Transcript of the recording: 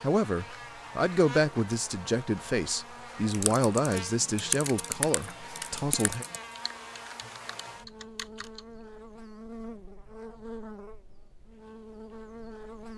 However, I'd go back with this dejected face, these wild eyes, this disheveled collar, tousled hair.